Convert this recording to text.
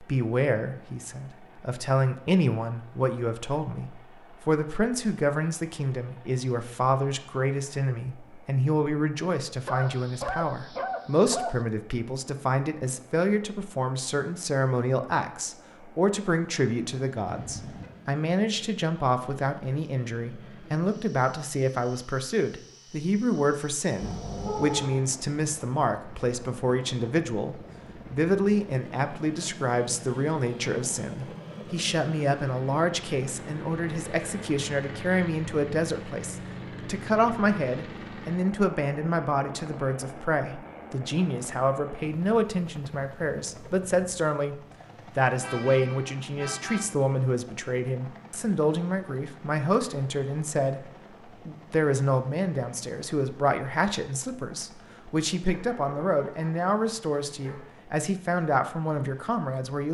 "Beware," he said, "of telling anyone what you have told me, for the prince who governs the kingdom is your father's greatest enemy, and he will be rejoiced to find you in his power." Most primitive peoples defined it as failure to perform certain ceremonial acts or to bring tribute to the gods. I managed to jump off without any injury and looked about to see if I was pursued. The Hebrew word for sin, which means to miss the mark placed before each individual, vividly and aptly describes the real nature of sin. He shut me up in a large case and ordered his executioner to carry me into a desert place, to cut off my head, and then to abandon my body to the birds of prey. The genius, however, paid no attention to my prayers, but said sternly, "That is the way in which a genius treats the woman who has betrayed him." Thus indulging my grief, my host entered and said, "There is an old man downstairs who has brought your hatchet and slippers, which he picked up on the road, and now restores to you, as he found out from one of your comrades where you